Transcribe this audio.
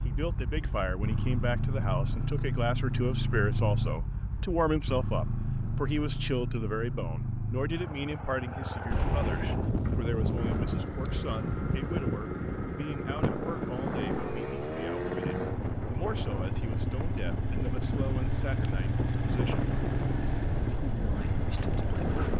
He built a big fire when he came back to the house, and took a glass or two of spirits also, to warm himself up, for he was chilled to the very bone. Nor did it mean imparting his secret to others, for there was only Mrs. Cork's son, a widower, being out at work all day when we usually outwitted, the more so as he was stone deaf and of a slow and saturnine disposition.